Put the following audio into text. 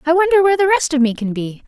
I wonder where the rest of me can be.